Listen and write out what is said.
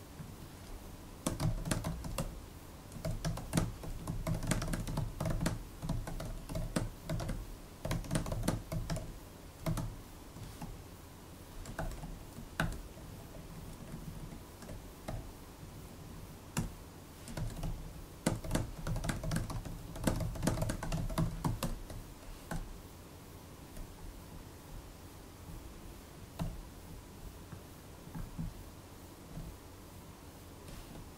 (no speech)